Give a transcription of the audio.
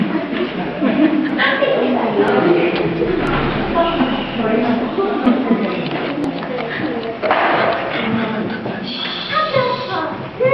(no speech)